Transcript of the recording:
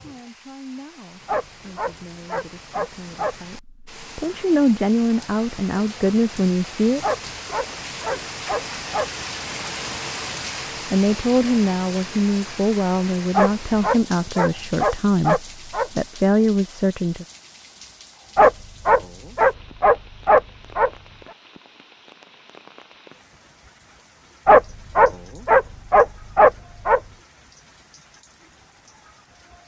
I'm trying now, answered Mary with a sparkling little sight. Don't you know genuine out-and-out goodness when you see it? And they told him now what he knew full well they would not tell him after a short time, that failure was certain to...